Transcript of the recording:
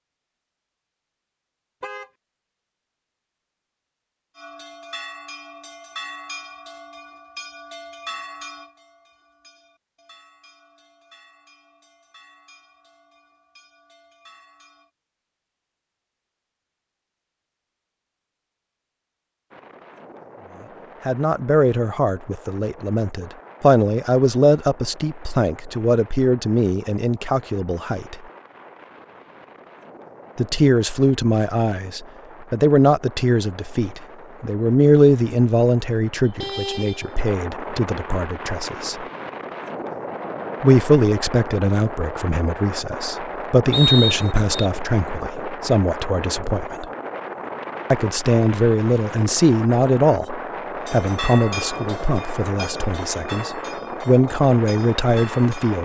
had not buried her heart with the late lamented. Finally, I was led up a steep plank to what appeared to me an incalculable height. The tears flew to my eyes, but they were not the tears of defeat. They were merely the involuntary tribute which nature paid to the departed Tresses. We fully expected an outbreak from him at recess, but the intermission passed off tranquilly, somewhat to our disappointment. I could stand very little and see not at all, having pommeled the school pump for the last 20 seconds, when Conway retired from the field